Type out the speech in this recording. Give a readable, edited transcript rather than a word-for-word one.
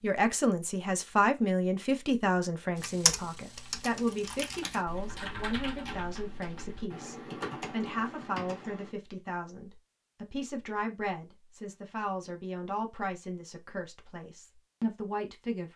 Your Excellency has 5,050,000 francs in your pocket. That will be 50 fowls at 100,000 francs apiece, and half a fowl for the 50,000. A piece of dry bread, since the fowls are beyond all price in this accursed place. Of the white fig of